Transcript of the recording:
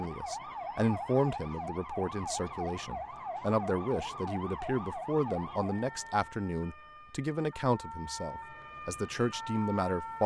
Louis, and informed him of the report in circulation, and of their wish that he would appear before them on the next afternoon to give an account of himself, as the church deemed the matter